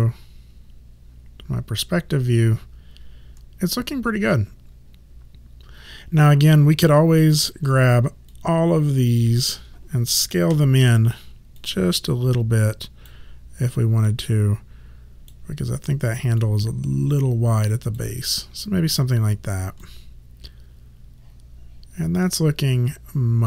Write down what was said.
my perspective view, it's looking pretty good. Now again, we could always grab all of these and scale them in just a little bit if we wanted to, because I think that handle is a little wide at the base. So maybe something like that. And that's looking much